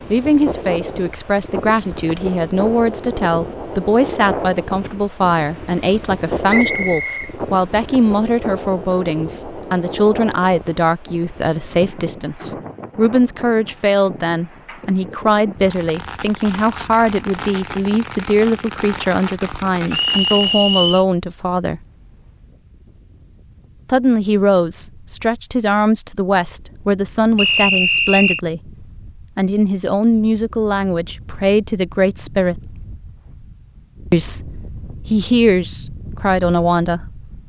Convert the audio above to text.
Leaving his face to express the gratitude he had no words to tell, the boys sat by the comfortable fire and ate like a famished wolf, while Becky muttered her forebodings and the children eyed the dark youth at a safe distance. Reuben's courage failed then, and he cried bitterly, thinking how hard it would be to leave the dear little creature under the pines and go home alone to father. Suddenly he rose, stretched his arms to the west, where the sun was setting splendidly, and in his own musical language prayed to the Great Spirit. "He hears," cried Onawandah.